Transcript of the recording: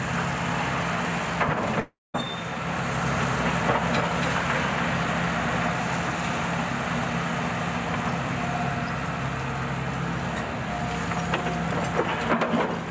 (no speech)